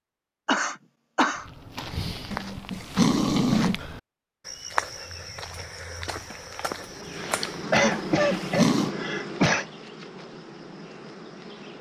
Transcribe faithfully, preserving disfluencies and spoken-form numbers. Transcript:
(no speech)